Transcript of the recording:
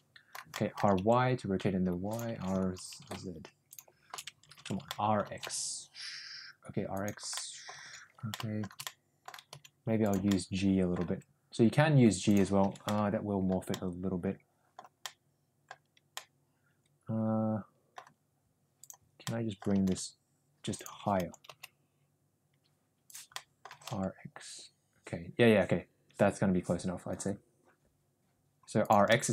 Okay, ry to rotate in the y, rz. Come on, rx. Okay, rx. Okay. Maybe I'll use g a little bit. So you can use g as well. That will morph it a little bit. Can I just bring this just higher? Rx. Okay, yeah, okay. That's going to be close enough, I'd say. So Rx